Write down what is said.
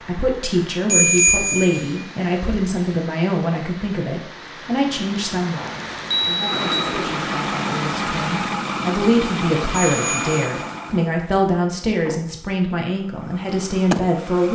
I put teacher where he put lady, and I put in something of my own when I could think of it, and I changed sunrise. I believed he'd be a pirate if he dared. I fell downstairs and sprained my ankle and had to stay in bed for a week.